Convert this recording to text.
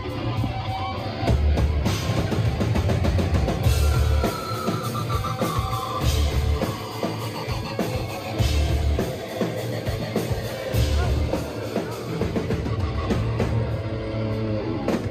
(no speech)